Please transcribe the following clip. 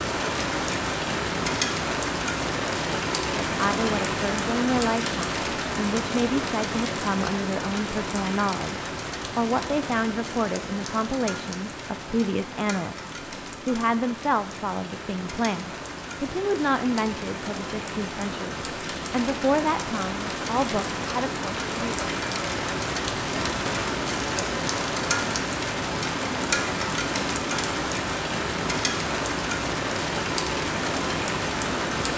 Either what occurred during their lifetime, and which may be said to have come under their own personal knowledge, or what they found recorded in the compilations of previous annalists, who had themselves followed the same plan. The king was not invented till the 15th century, and before that time all books had of course to be written in Latin.